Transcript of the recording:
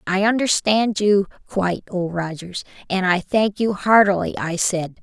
I understand you quite, Old Rogers, and I thank you heartily, I said.